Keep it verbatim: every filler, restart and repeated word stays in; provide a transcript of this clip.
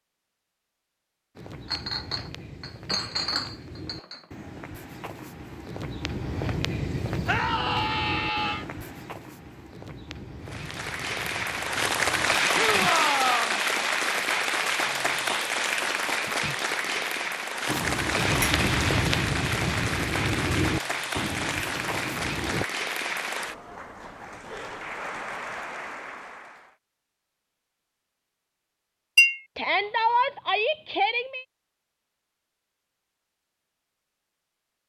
ten dollars? Are you kidding me?